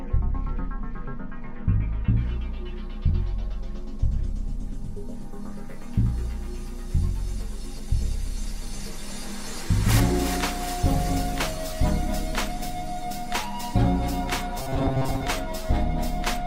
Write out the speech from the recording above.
(no speech)